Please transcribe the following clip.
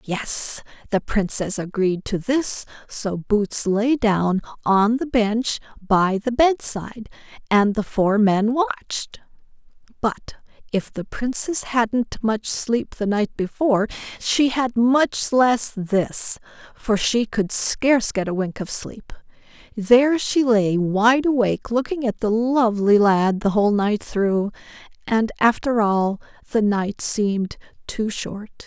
Yes, the princess agreed to this, so Boots lay down on the bench by the bedside, and the 4 men watched. But if the princess hadn't much sleep the night before, she had much less this, for she could scarce get a wink of sleep. There she lay wide awake, looking at the lovely lad the whole night through, and after all, the night seemed too short.